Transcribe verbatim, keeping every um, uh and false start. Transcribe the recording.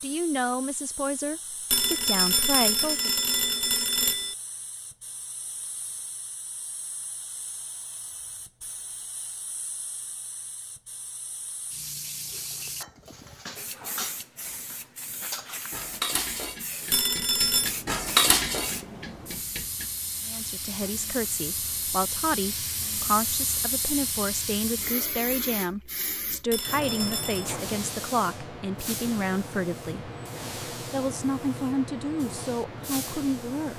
Do you know, Missus Poyser? Sit down, pray. Focus. Answered to Hetty's curtsy, while Toddy, conscious of a pinafore stained with gooseberry jam, stood hiding her face against the clock and peeping round furtively. There was nothing for him to do, so how could he work?